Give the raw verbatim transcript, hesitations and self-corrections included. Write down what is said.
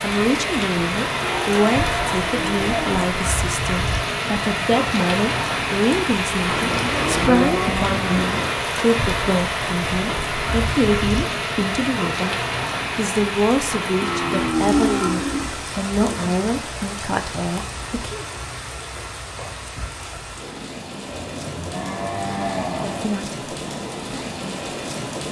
Rich Dave went to take a drink like his sister, but at that moment, Rin-Tin sprang upon him, took the dog from him, and threw him into the river. He's the worst witch that ever lived, and no iron can cut off the king.